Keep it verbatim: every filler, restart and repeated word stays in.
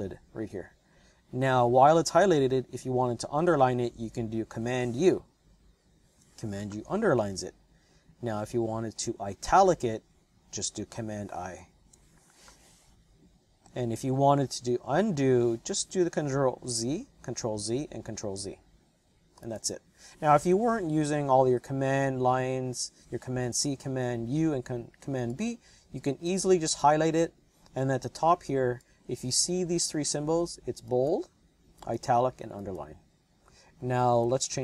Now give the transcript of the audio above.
right here. Now, while it's highlighted, if you wanted to underline it, you can do Command U. Command U underlines it. Now, if you wanted to italic it, just do Command I. And if you wanted to do undo, just do the Control Z, Control Z, and Control Z. And that's it. Now, if you weren't using all your command lines, your Command C, Command U, and con Command B, you can easily just highlight it. And at the top here, if you see these three symbols, it's bold, italic, and underline. Now, let's change